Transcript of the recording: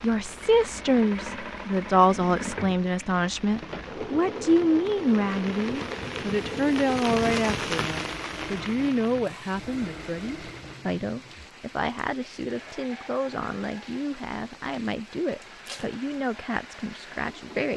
Your sisters! The dolls all exclaimed in astonishment. What do you mean, Raggedy? But it turned out all right after that. But do you know what happened to Freddy? Fido, if I had a suit of tin clothes on like you have, I might do it. But you know cats can scratch very